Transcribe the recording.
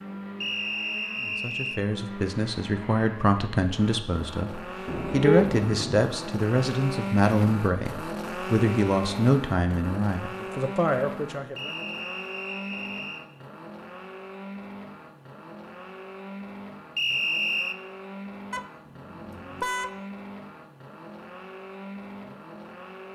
In such affairs of business as required prompt attention disposed of, he directed his steps to the residence of Madeline Bray, whither he lost no time in arriving. For the fire, which I had...